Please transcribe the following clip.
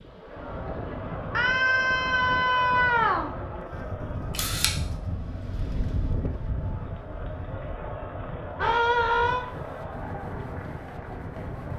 (no speech)